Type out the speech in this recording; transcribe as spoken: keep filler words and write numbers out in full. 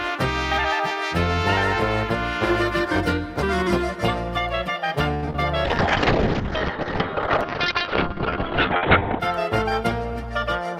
(no speech)